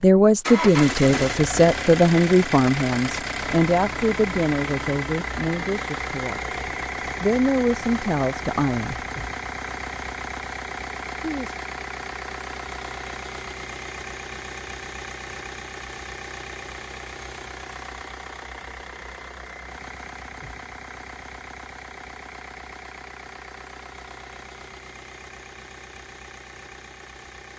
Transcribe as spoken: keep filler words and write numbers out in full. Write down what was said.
There was the dinner table to set for the hungry farmhands, and after the dinner was over, more dishes to wash. Then there were some towels to iron.